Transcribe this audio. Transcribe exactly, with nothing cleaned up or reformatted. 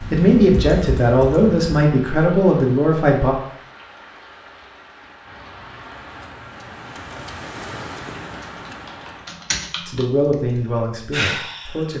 It may be objected that although this might be credible of the glorified body, to the will of the indwelling spirit, torture